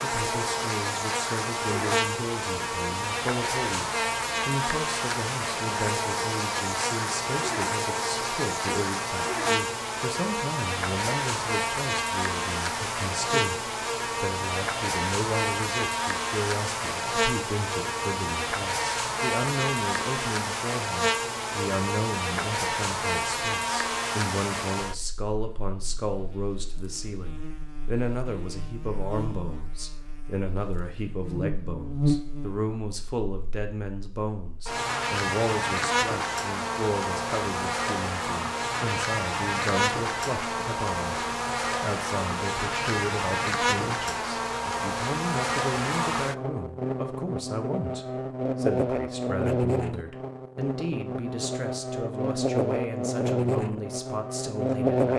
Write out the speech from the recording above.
Little streams with several windows and doors in them, full of holes, and the tops of the house were bent with age and seemed scarcely able to support the old thatched roof. For some time, the members of the place reeled and kept them still, but at last they could no longer resist their curiosity to peep into the forbidden place. The unknown was opening before him, the unknown in interplanetary space. In one corner, skull upon skull rose to the ceiling. In another was a heap of arm bones. In another, a heap of leg bones. The room was full of dead men's bones, and the walls were splashed and the floor was covered with human flesh. Inside, he had gone to a clutch at the bottom. Outside, they protruded about 18 inches. If you told me not to go near the back room, of course I won't, said the priest, rather bewildered. Indeed, be distressed to have lost your way in such a lonely spot so late at night.